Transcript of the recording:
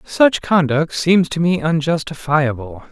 Such conduct seems to me unjustifiable.